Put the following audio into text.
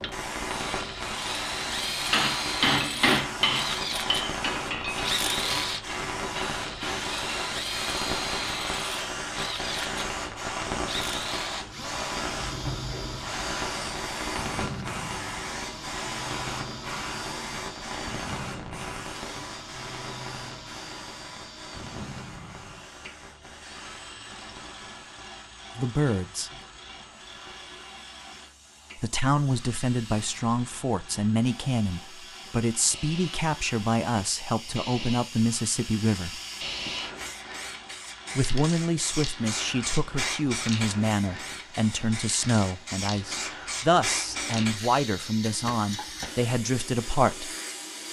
The birds. The town was defended by strong forts and many cannon, but its speedy capture by us helped to open up the Mississippi River. With womanly swiftness, she took her cue from his manner and turned to snow and ice. Thus, and wider from this on, they had drifted apart.